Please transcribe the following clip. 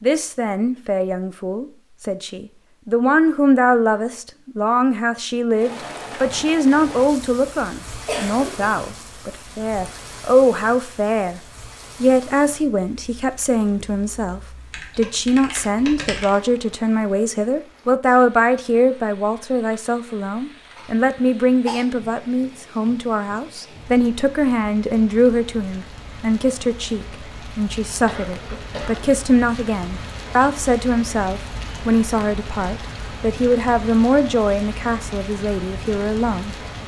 "This then, fair young fool," said she, "the one whom thou lovest, long hath she lived, but she is not old to look on, nor thou, but fair, oh how fair!" Yet as he went he kept saying to himself, "Did she not send but Roger to turn my ways hither? Wilt thou abide here by Walter thyself alone, and let me bring the imp of Upmeads home to our house?" Then he took her hand and drew her to him, and kissed her cheek, and she suffered it, but kissed him not again. Ralph said to himself, when he saw her depart, that he would have the more joy in the castle of his lady if he were alone.